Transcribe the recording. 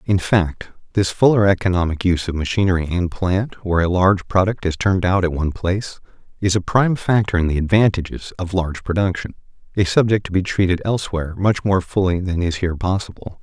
In fact, this fuller economic use of machinery and plant, where a large product is turned out at one place, is a prime factor in the advantages of large production, a subject to be treated elsewhere much more fully than is here possible.